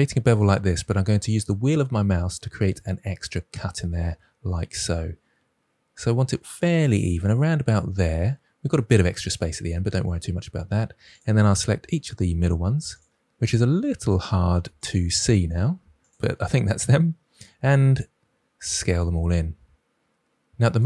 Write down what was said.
Creating a bevel like this, but I'm going to use the wheel of my mouse to create an extra cut in there, like so. So I want it fairly even, around about there. We've got a bit of extra space at the end, but don't worry too much about that. And then I'll select each of the middle ones, which is a little hard to see now, but I think that's them, and scale them all in. Now at the